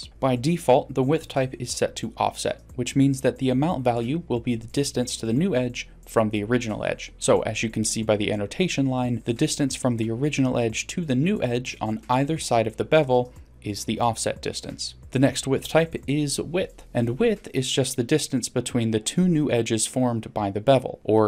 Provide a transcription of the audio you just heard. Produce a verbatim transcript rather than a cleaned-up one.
By default, the width type is set to offset, which means that the amount value will be the distance to the new edge from the original edge. So as you can see by the annotation line, the distance from the original edge to the new edge on either side of the bevel is the offset distance. The next width type is width, and width is just the distance between the two new edges formed by the bevel, or